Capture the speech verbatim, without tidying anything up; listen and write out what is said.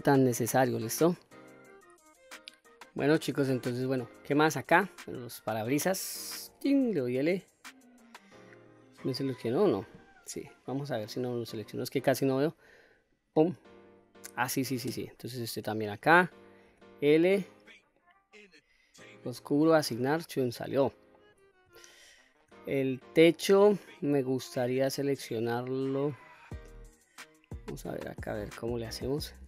tan necesario, ¿listo? Bueno chicos, entonces bueno, ¿qué más acá? Los parabrisas. ¡Ting! Le doy L. ¿Me seleccionó o no? Sí, vamos a ver si no lo selecciono, es que casi no veo. ¡Pum! Ah, sí, sí, sí, sí. Entonces este también acá. L. Los cubro, asignar, chun, salió. El techo me gustaría seleccionarlo. Vamos a ver acá, a ver cómo le hacemos.